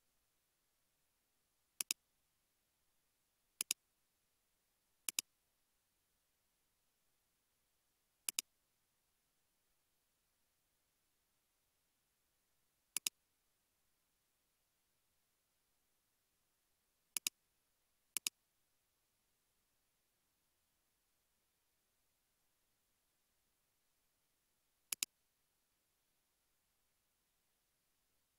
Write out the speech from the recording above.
(no speech)